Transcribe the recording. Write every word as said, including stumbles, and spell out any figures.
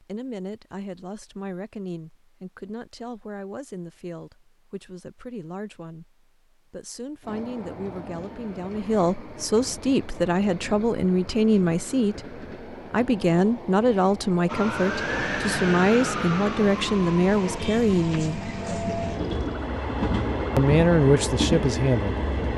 In a minute I had lost my reckoning, and could not tell where I was in the field, which was a pretty large one. But soon finding that we were galloping down a hill so steep that I had trouble in retaining my seat, I began, not at all to my comfort, to surmise in what direction the mare was carrying me. The manner in which the ship is handled